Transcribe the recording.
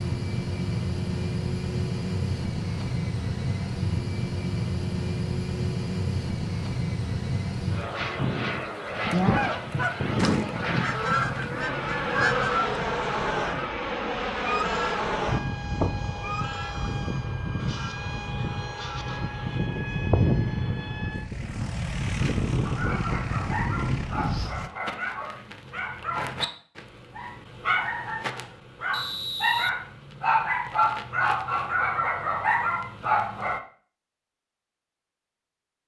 Ya.